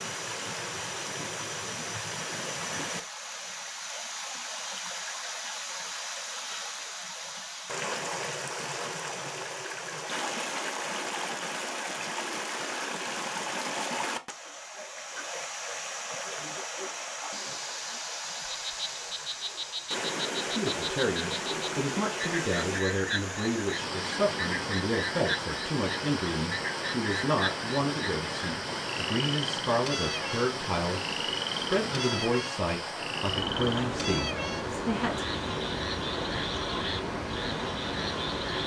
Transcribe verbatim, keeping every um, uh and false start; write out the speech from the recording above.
Terriers, it is much to be doubted whether in the breed which was suffering from the ill effects of too much inbreeding, he was not one of the goats who, green and scarlet as curved tiles, spread under the boy's sight like a curling sea. What's that?